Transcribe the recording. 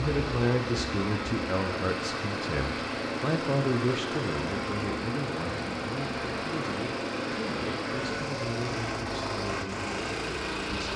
to declare disclaimer to Elhart's contempt. My father wished to know whether anyone